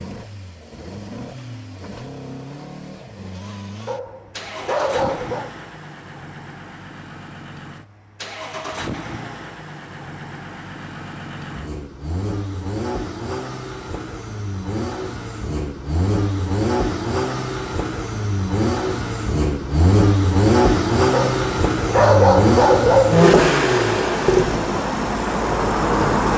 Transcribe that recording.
(no speech)